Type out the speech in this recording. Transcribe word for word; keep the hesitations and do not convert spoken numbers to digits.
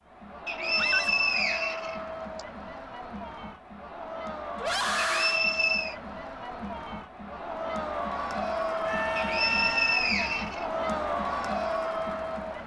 (no speech)